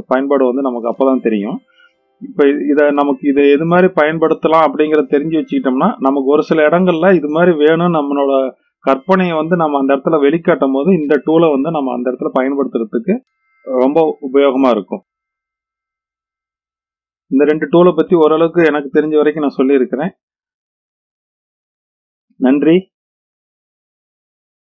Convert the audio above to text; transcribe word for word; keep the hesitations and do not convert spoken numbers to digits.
பயன்பாடு வந்து நமக்கு அப்போதான் தெரியும். இப்போ இதை நமக்கு இதை எது மாதிரி பயன்படுத்தலாம் அப்படிங்கிறத தெரிஞ்சு வச்சுக்கிட்டோம்னா நமக்கு ஒரு சில இடங்கள்ல இது மாதிரி வேணும் நம்மளோட கற்பனையை வந்து நம்ம அந்த இடத்துல வெளிக்காட்டும் போது இந்த டூலை வந்து நம்ம அந்த இடத்துல பயன்படுத்துறதுக்கு ரொம்ப உபயோகமா இருக்கும். இந்த ரெண்டு டூலை பத்தி ஓரளவுக்கு எனக்கு தெரிஞ்ச வரைக்கும் நான் சொல்லியிருக்கிறேன். நன்றி.